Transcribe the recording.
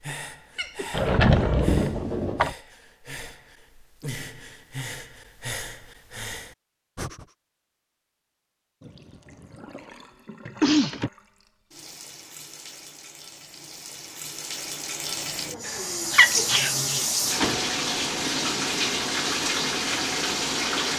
(no speech)